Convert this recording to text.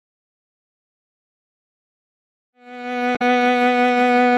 (no speech)